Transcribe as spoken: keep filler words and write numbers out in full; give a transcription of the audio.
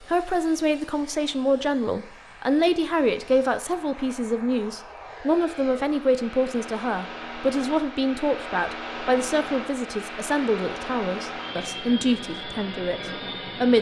Her presence made the conversation more general, and Lady Harriet gave out several pieces of news, none of them of any great importance to her, but is what had been talked about by the circle of visitors assembled at the towers, thus in duty tender it, amid